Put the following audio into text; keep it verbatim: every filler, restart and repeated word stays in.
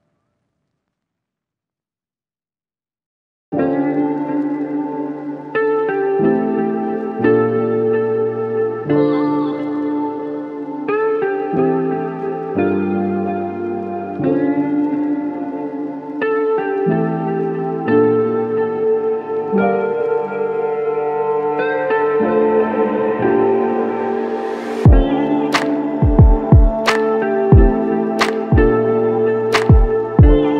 (no speech)